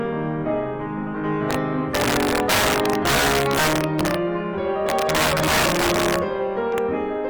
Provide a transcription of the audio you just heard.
(no speech)